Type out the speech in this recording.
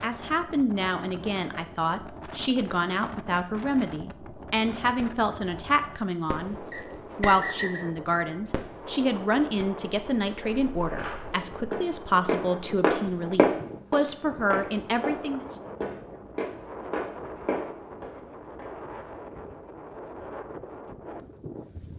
As happened now and again, I thought, she had gone out without her remedy, and having felt an attack coming on whilst she was in the gardens, she had run in to get the nitrate in order as quickly as possible to obtain relief. It was for her in everything that